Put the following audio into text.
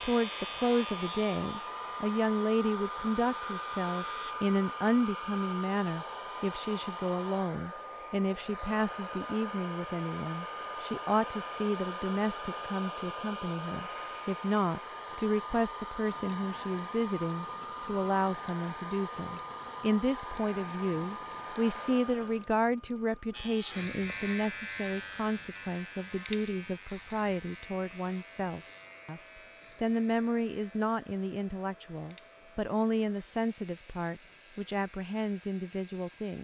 Towards the close of the day, a young lady would conduct herself in an unbecoming manner if she should go alone, and if she passes the evening with anyone, she ought to see that a domestic comes to accompany her, if not, to request the person whom she is visiting to allow someone to do so. In this point of view, we see that a regard to reputation is the necessary consequence of the duties of propriety toward oneself. Then the memory is not in the intellectual, but only in the sensitive part which apprehends individual things.